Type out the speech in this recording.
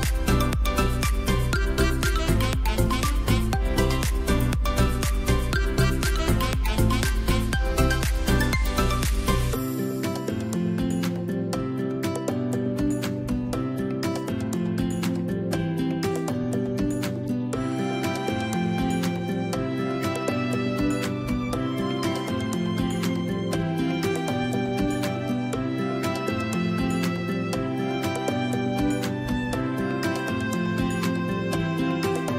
(no speech)